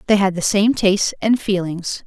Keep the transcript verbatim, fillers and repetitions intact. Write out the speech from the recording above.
They had the same tastes and feelings.